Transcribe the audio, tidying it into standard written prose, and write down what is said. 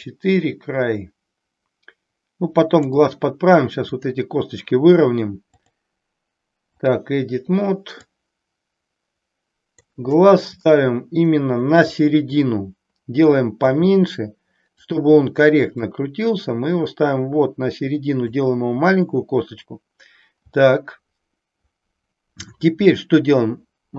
4 край. Ну, потом глаз подправим. Сейчас вот эти косточки выровняем. Так, Edit Mode. Глаз ставим именно на середину. Делаем поменьше, чтобы он корректно крутился. Мы его ставим вот на середину. Делаем его маленькую косточку. Так. Теперь что делаем?